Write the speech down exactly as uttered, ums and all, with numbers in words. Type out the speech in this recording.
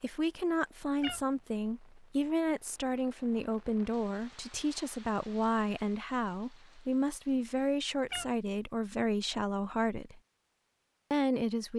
If we cannot find something, even at starting from the open door, to teach us about why and how, we must be very short-sighted or very shallow-hearted. Then it is